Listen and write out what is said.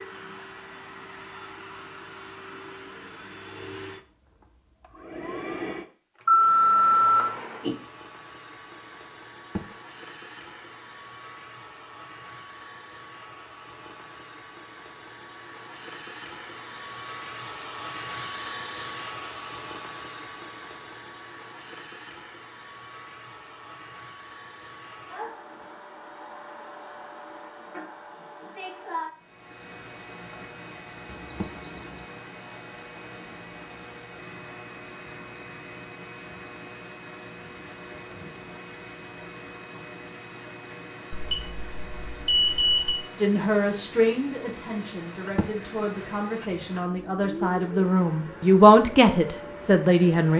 In her strained attention directed toward the conversation on the other side of the room. "You won't get it," said Lady Henry.